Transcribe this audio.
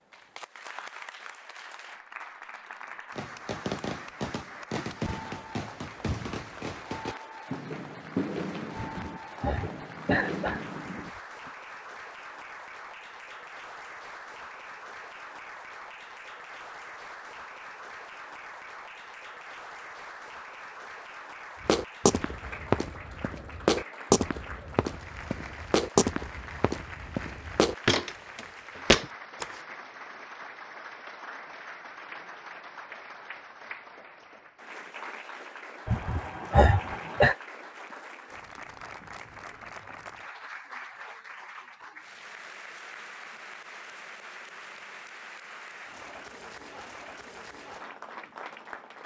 (no speech)